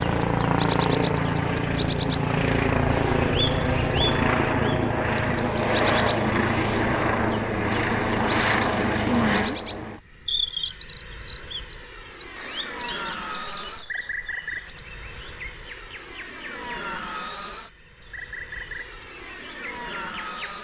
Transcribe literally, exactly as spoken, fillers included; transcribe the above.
(no speech)